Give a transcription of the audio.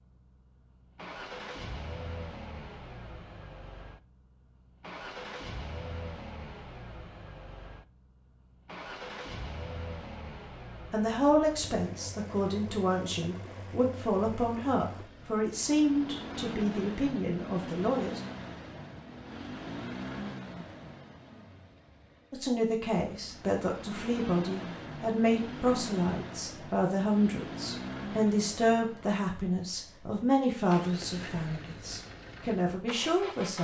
And the whole expense, according to Wanshu, would fall upon her, for it seemed to be the opinion of the lawyers that under the case that Dr. Fleabody had made proselytes by the hundreds and disturbed the happiness of many fathers of families. "Can never be sure of her, sir,"